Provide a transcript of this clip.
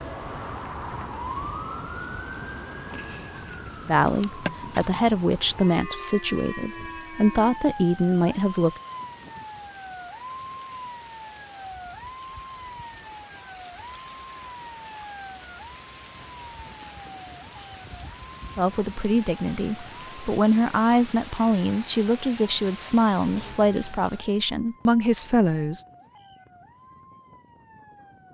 valley, at the head of which the manse was situated, and thought that Eden might have looked with a pretty dignity, but when her eyes met Pauline's she looked as if she would smile on the slightest provocation. Among his fellows